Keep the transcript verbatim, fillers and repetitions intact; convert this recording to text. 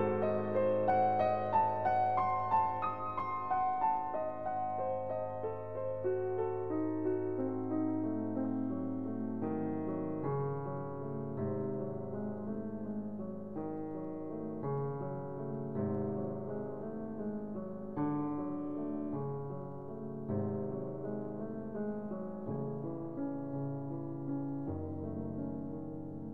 (no speech)